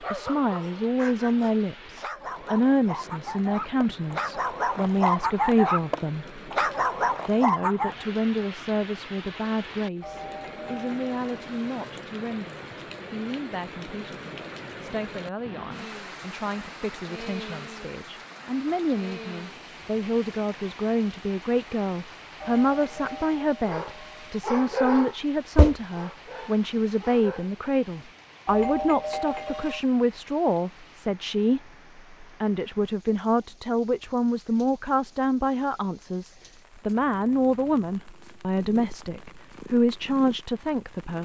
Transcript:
A smile is always on their lips, an earnestness in their countenance when we ask a favour of them. They know that to render a service with a bad grace is in reality not to render it. He leaned back impatiently, stifling another yawn, and trying to fix his attention on the stage. And many an evening, though Hildegarde was growing to be a great girl, her mother sat by her bed to sing a song that she had sung to her when she was a babe in the cradle. "I would not stuff the cushion with straw," said she, and it would have been hard to tell which one was the more cast down by her answers, the man or the woman, by a domestic, who is charged to thank the person